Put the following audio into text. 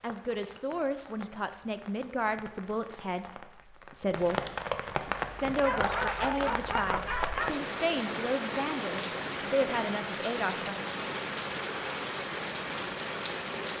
"As good as Thor's when he caught Snake Midgard with the bullock's head," said Wolf. "Send over for any of the tribes. Send to Spain for those Vandals. They have had enough of Adolf, perhaps."